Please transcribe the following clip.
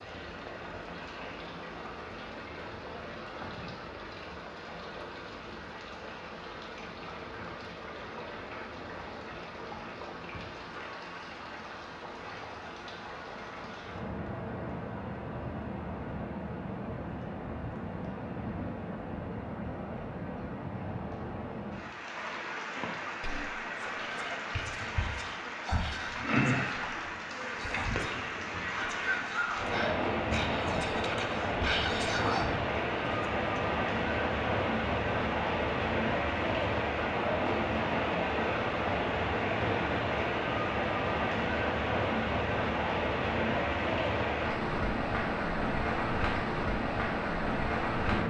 (no speech)